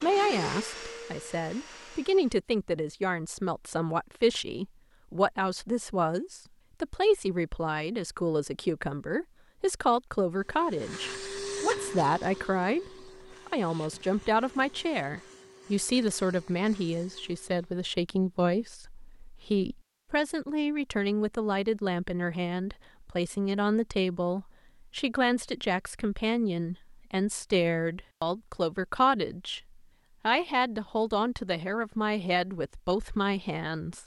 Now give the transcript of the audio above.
"May I ask," I said, beginning to think that his yarn smelt somewhat fishy, "what house this was?" "The place," he replied, as cool as a cucumber, "is called Clover Cottage." "What's that?" I cried. I almost jumped out of my chair. "You see the sort of man he is," she said with a shaking voice. Presently returning with a lighted lamp in her hand, placing it on the table, she glanced at Jack's companion and stared. "Called Clover Cottage." I had to hold on to the hair of my head with both my hands.